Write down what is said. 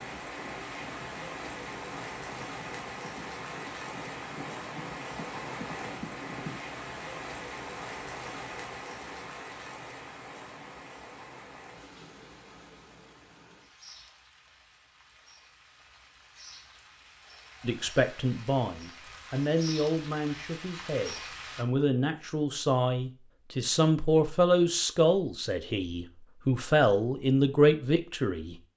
The expectant boy, and then the old man shook his head, and with a natural sigh, "'Tis some poor fellow's skull," said he, "Who fell in the great victory."